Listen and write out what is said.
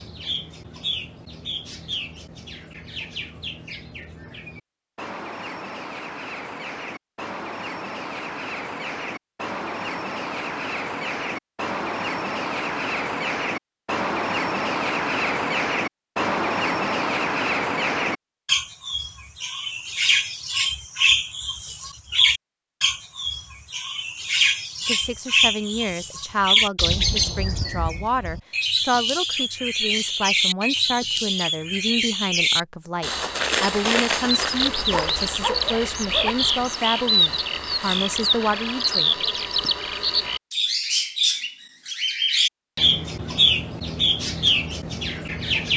For 6 or 7 years, a child, while going to the spring to draw water, saw a little creature with wings fly from one star to another, leaving behind an arc of light. Abelina comes to you pure, just as it flows from the famous wells of Abelina. Harmless is the water you drink.